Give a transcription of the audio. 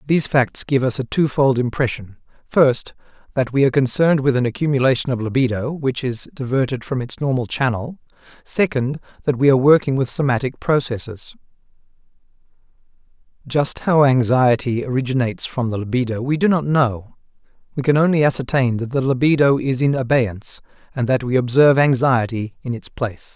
These facts give us a twofold impression. First, that we are concerned with an accumulation of libido, which is diverted from its normal channel. Second, that we are working with somatic processes. Just how anxiety originates from the libido, we do not know. We can only ascertain that the libido is in abeyance, and that we observe anxiety in its place.